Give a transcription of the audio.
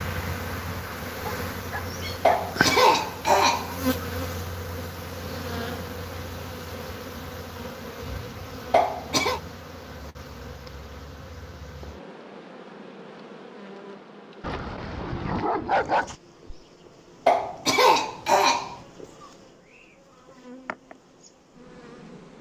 (no speech)